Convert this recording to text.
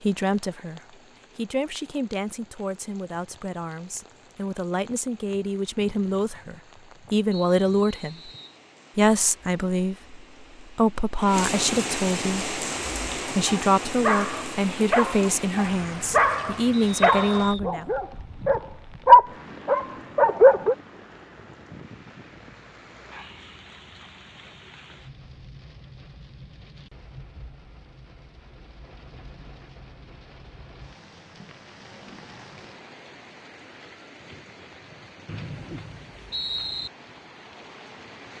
He dreamt of her. He dreamt she came dancing towards him with outspread arms, and with a lightness and gaiety which made him loathe her, even while it allured him. Yes, I believe. Oh, Papa, I should have told you. And she dropped her work and hid her face in her hands. The evenings are getting longer now.